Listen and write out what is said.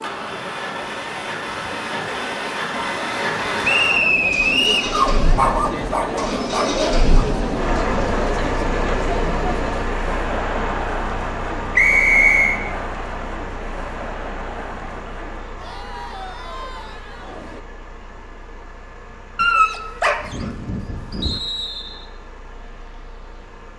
(no speech)